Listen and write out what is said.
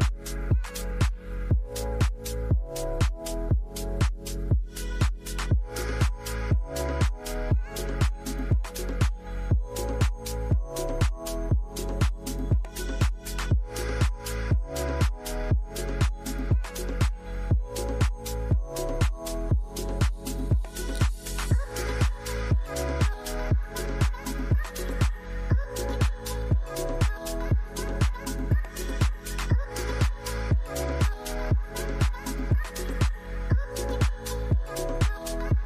(no speech)